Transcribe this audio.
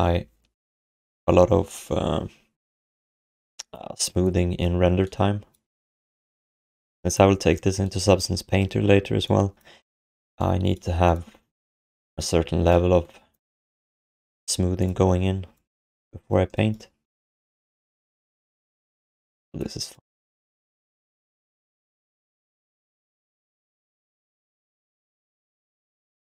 apply a lot of smoothing in render time. Since I will take this into Substance Painter later as well, I need to have a certain level of smoothing going in before I paint. This is fine.